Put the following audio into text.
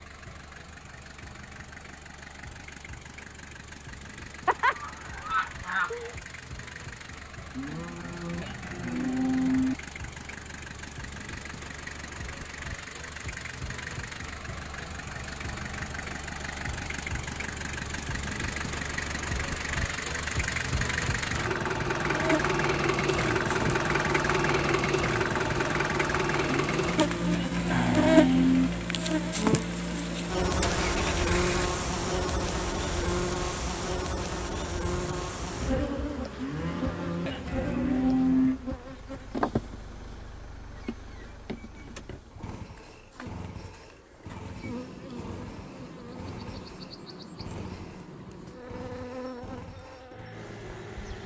(no speech)